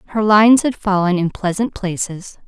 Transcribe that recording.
Her lines had fallen in pleasant places,